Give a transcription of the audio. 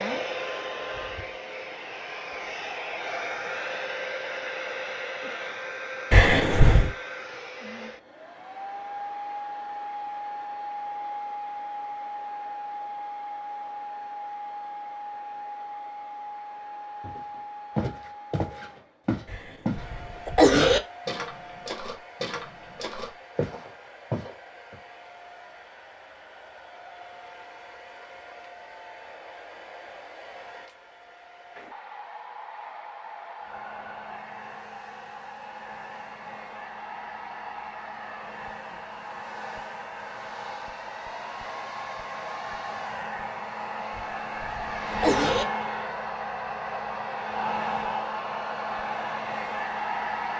(no speech)